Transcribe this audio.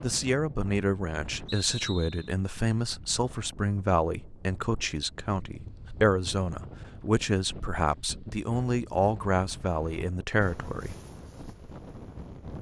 The Sierra Bonita Ranch is situated in the famous Sulphur Spring Valley in Cochise County, Arizona, which is, perhaps, the only all-grass valley in the territory.